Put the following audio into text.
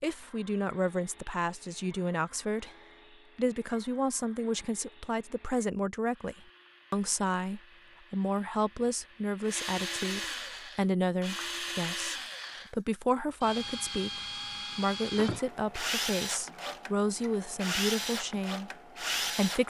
If we do not reverence the past as you do in Oxford, it is because we want something which can apply to the present more directly. A long sigh, a more helpless, nerveless attitude, and another yes. But before her father could speak, Margaret lifted up her face, rosy with some beautiful shame, and fixed